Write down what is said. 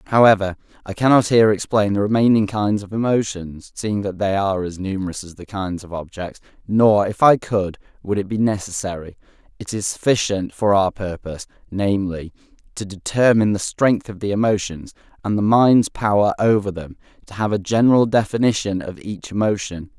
However, I cannot here explain the remaining kinds of emotions, seeing that they are as numerous as the kinds of objects, nor, if I could, would it be necessary. It is sufficient for our purpose, namely, to determine the strength of the emotions and the mind's power over them, to have a general definition of each emotion,